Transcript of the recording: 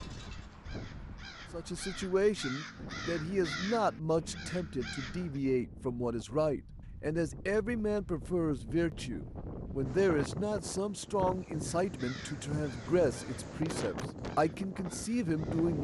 such a situation that he is not much tempted to deviate from what is right. And as every man prefers virtue, when there is not some strong incitement to transgress its precepts, I can conceive him doing